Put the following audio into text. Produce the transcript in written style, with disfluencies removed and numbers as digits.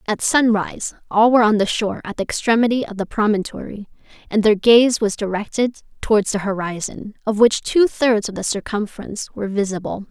At sunrise, all were on the shore at the extremity of the promontory, and their gaze was directed towards the horizon, of which 2/3 of the circumference were visible.